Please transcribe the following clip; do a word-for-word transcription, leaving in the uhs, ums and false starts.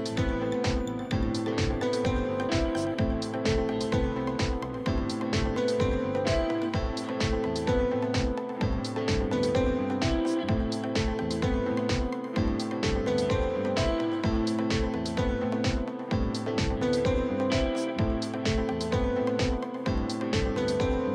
(no speech)